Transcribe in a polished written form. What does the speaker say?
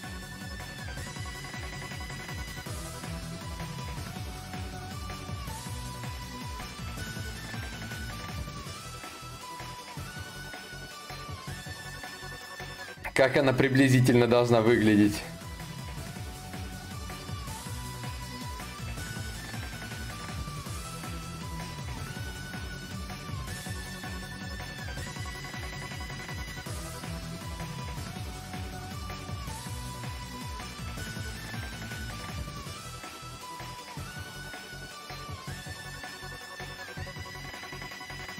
Как она приблизительно должна выглядеть?